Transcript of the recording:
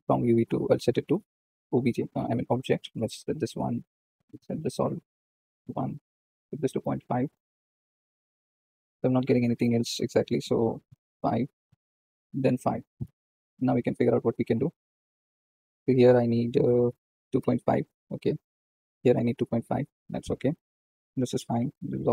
from UV to, I'll set it to OBJ, object. Let's set this one, let's set this all 1, set this to 0.5. I'm not getting anything else exactly, so 5, then 5. Now we can figure out what we can do. So here I need 2.5, okay. Here I need 2.5, that's okay. This is fine. This is